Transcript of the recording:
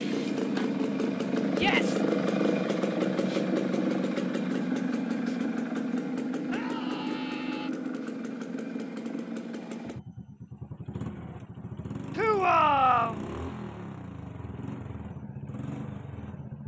Yes! To